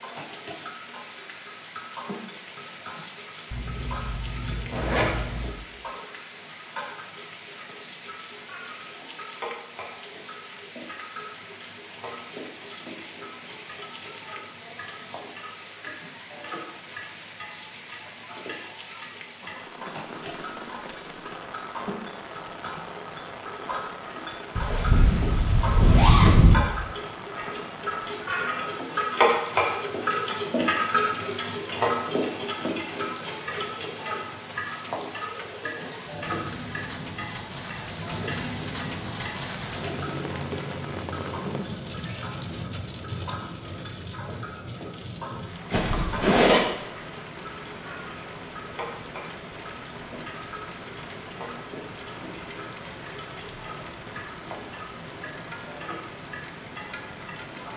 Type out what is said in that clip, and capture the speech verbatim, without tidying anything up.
(no speech)